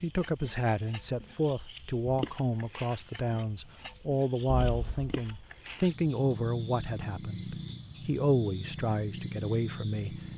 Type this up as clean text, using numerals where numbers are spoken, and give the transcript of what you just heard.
He took up his hat and set forth to walk home across the downs, all the while thinking over what had happened. He always tries to get away from me,